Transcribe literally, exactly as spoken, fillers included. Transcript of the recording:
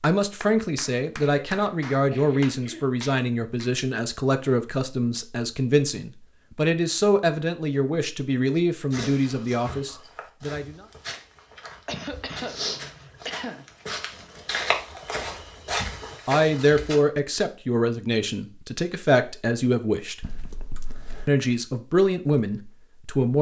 I must frankly say that I cannot regard your reasons for resigning your position as Collector of Customs as convincing, but it is so evidently your wish to be relieved from the duties of the office that I do not... I, therefore, accept your resignation, to take effect as you have wished. Energies of brilliant women to a more